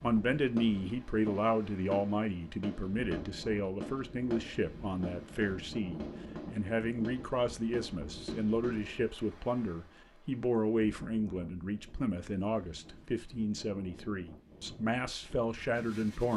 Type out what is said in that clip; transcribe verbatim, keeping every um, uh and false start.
On bended knee, he prayed aloud to the Almighty to be permitted to sail the first English ship on that fair sea, and having recrossed the isthmus and loaded his ships with plunder, he bore away for England and reached Plymouth in August, fifteen seventy-three. Masts fell shattered and torn